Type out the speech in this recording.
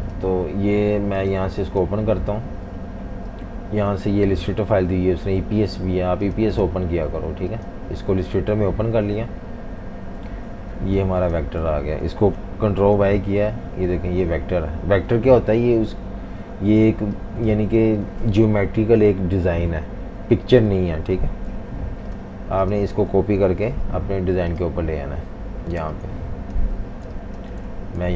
तो ये मैं यहाँ से इसको ओपन करता हूँ। यहाँ से ये इलस्ट्रेटर फाइल दी है उसने, EPS भी है, आप EPS ओपन किया करो, ठीक है। इसको इलस्ट्रेटर में ओपन कर लिया, ये हमारा वेक्टर आ गया। इसको कंट्रोल वाई किया है, ये देखें ये वेक्टर है। वेक्टर क्या होता है, ये एक यानी कि ज्योमेट्रिकल एक डिज़ाइन है, पिक्चर नहीं है, ठीक है। आपने इसको कॉपी करके अपने डिज़ाइन के ऊपर ले आना है। यहाँ पे मैं